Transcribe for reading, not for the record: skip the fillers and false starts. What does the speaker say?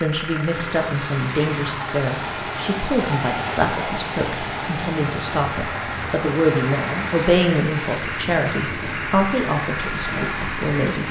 should be mixed up in some dangerous affair, she pulled him by the flap of his coat, intending to stop him, but the worthy man, obeying the impulse of charity, promptly offered to escort the poor lady.